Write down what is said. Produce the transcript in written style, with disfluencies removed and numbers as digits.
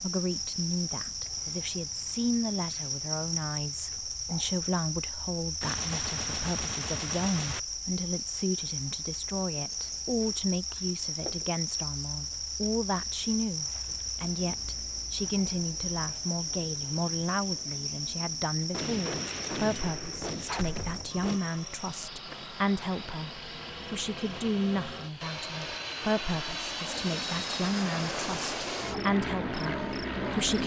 Marguerite knew that, as if she had seen the letter with her own eyes, and Chauvelin would hold that letter for purposes of his own, until it suited him to destroy it, or to make use of it against Armand. All that she knew, and yet she continued to laugh more gaily, more loudly than she had done before. Her purpose was to make that young man trust and help her, for she could do nothing without him. Her purpose was to make that young man trust and help her, for she